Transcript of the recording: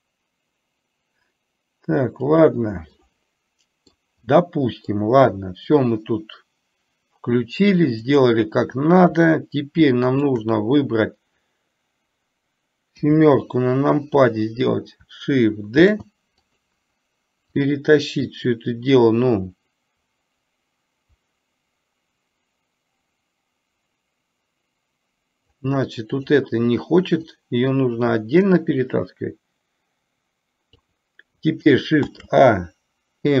Так, ладно. Допустим, ладно. Все мы тут включили, сделали как надо. Теперь нам нужно выбрать семерку на нампаде, сделать Shift-D. Перетащить все это дело, ну, значит, вот это не хочет, ее нужно отдельно перетаскивать. Теперь Shift-A,